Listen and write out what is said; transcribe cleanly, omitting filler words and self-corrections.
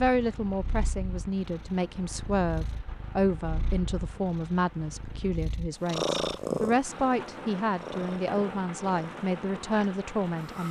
Very little more pressing was needed to make him swerve over into the form of madness peculiar to his race. The respite he had during the old man's life made the return of the torment